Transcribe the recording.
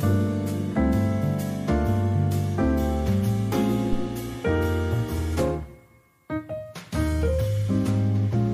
(no speech)